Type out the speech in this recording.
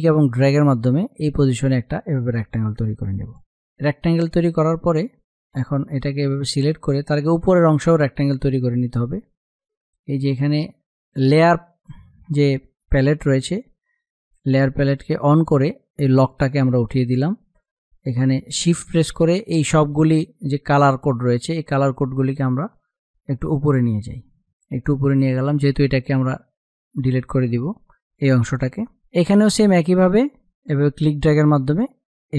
এবং ড্র্যাগের মাধ্যমে এই পজিশনে একটা এভাবে রেক্ট্যাঙ্গেল তৈরি করে নেব। রেক্ট্যাঙ্গেল তৈরি করার পরে এখন এটাকে এভাবে সিলেক্ট করে তার আগে উপরের অংশেও রেক্ট্যাঙ্গেল তৈরি করে নিতে হবে। এই যে এখানে লেয়ার যে প্যালেট রয়েছে, লেয়ার প্যালেটকে অন করে এই লকটাকে আমরা উঠিয়ে দিলাম। এখানে শিফট প্রেস করে এই সবগুলি যে কালার কোড রয়েছে এই কালার কোডগুলিকে আমরা একটু উপরে নিয়ে যাই। একটু উপরে নিয়ে গেলাম, যেহেতু এটাকে আমরা ডিলিট করে দিব এই অংশটাকে। এখানেও সেম একইভাবে এভাবে ক্লিক ড্র্যাগের মাধ্যমে